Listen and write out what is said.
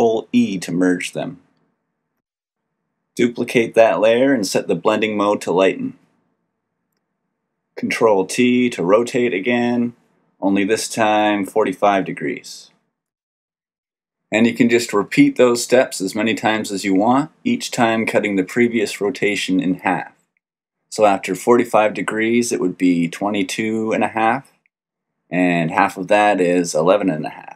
Control-E to merge them. Duplicate that layer and set the blending mode to lighten. Control-T to rotate again, only this time 45 degrees. And you can just repeat those steps as many times as you want, each time cutting the previous rotation in half. So after 45 degrees it would be 22.5, and half of that is 11.5.